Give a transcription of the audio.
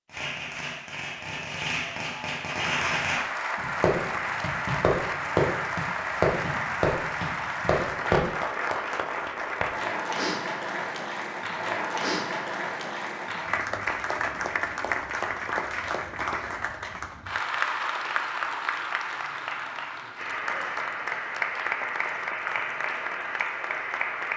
(no speech)